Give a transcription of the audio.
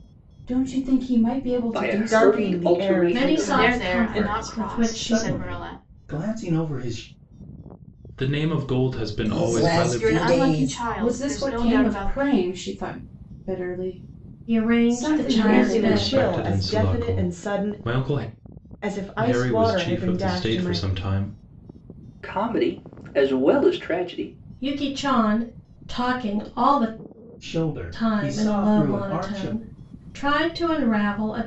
Don't you think he might be able to do something? Many signs there and not crossed, said Marilla. Glancing over his... The name of gold has been always by the... You're an unlucky child. Was this what came of praying, she thought bitterly. He arranged the child in a chill as definite and sudden My uncle as if Harry was chief of the state for some time. Comedy as well as tragedy. Yuki-chan, talking all the time in a low monotone, tried to unravel a